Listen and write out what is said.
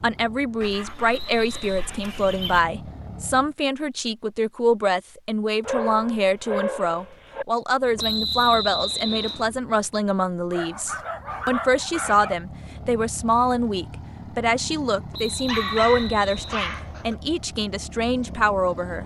On every breeze, bright, airy spirits came floating by. Some fanned her cheek with their cool breath and waved her long hair to and fro, while others rang the flower bells and made a pleasant rustling among the leaves. When first she saw them, they were small and weak, but as she looked, they seemed to grow and gather strength, and each gained a strange power over her.